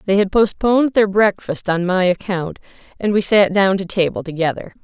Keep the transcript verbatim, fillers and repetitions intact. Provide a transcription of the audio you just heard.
They had postponed their breakfast on my account, and we sat down to table together.